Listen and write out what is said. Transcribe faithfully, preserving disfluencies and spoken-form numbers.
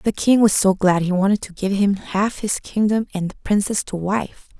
The king was so glad he wanted to give him half his kingdom and the princess to wife.